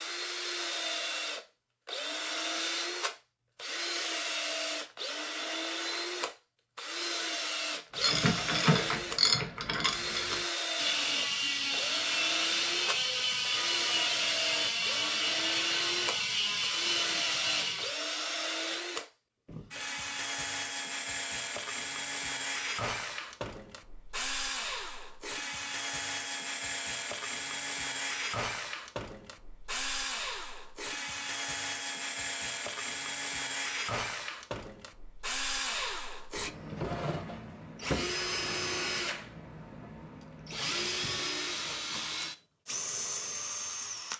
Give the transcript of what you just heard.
(no speech)